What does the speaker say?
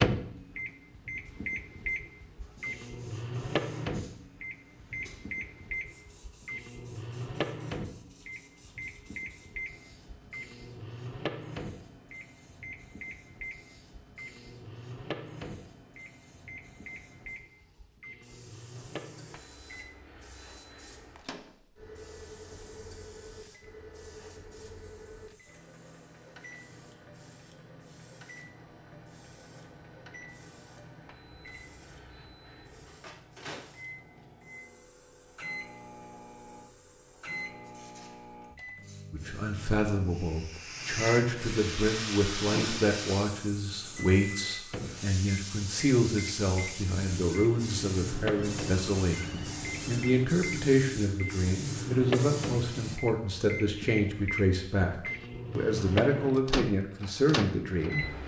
which unfathomable, charged to the brim with life that watches, waits, and yet conceals itself behind the ruins of apparent desolation. In the interpretation of the dream, it is of utmost importance that this change be traced back, as the medical opinion concerning the dream